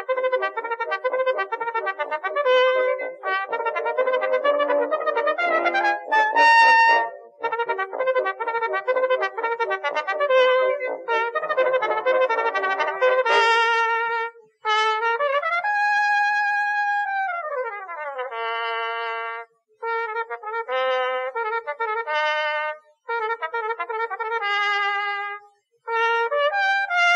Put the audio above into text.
(no speech)